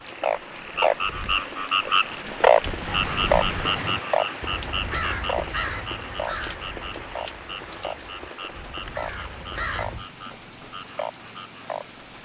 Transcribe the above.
(no speech)